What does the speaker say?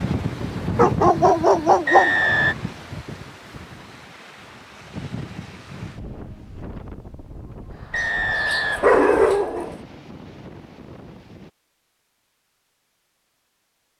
(no speech)